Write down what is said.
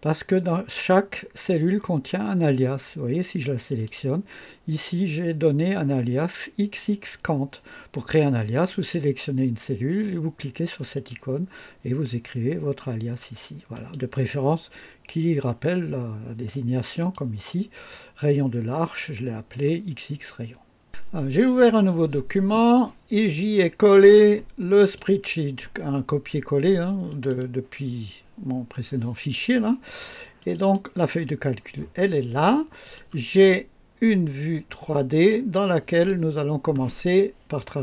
parce que dans chaque cellule contient un alias. Vous voyez, si je la sélectionne, ici j'ai donné un alias xxcant. Pour créer un alias, vous sélectionnez une cellule, vous cliquez sur cette icône et vous écrivez votre alias ici. Voilà, de préférence qui rappelle la désignation, comme ici, rayon de l'arche, je l'ai appelé XX rayon. J'ai ouvert un nouveau document et j'y ai collé le spreadsheet, un copier-coller depuis mon précédent fichier là. Et donc la feuille de calcul, elle est là. J'ai une vue 3D dans laquelle nous allons commencer par travailler.